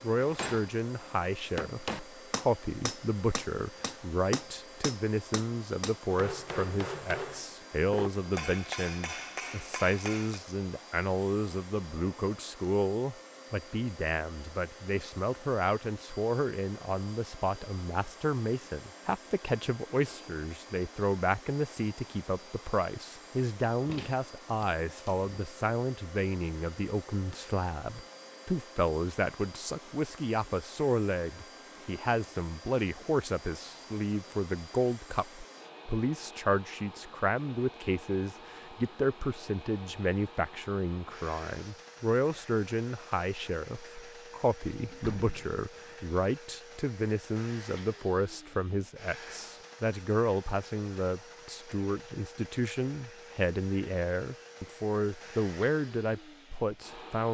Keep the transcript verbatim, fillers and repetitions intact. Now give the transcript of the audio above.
Royal Surgeon High Sheriff, Coffee the Butcher, Right to Venison of the Forest from his axe, Tales of the Bench End, Assizes and Annals of the Blue Coat School. But be damned, but they smelt her out and swore her in on the spot a master mason. Half the catch of oysters they throw back in the sea to keep up the price. His downcast eyes followed the silent veining of the oaken slab. Two fellows that would suck whiskey off a sore leg. He has some bloody horse up his sleeve for the Gold Cup. Police charge sheets crammed with cases get their percentage manufacturing crime. Royal Surgeon High Sheriff, Coffee the Butcher, Right to Venison of the Forest from his ex. That girl passing the Stuart Institution, head in the air. For the where did I put found